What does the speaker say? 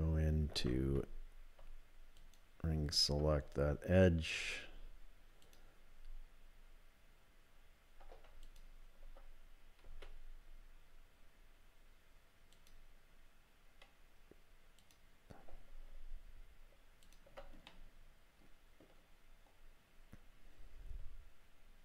Go into ring select that edge.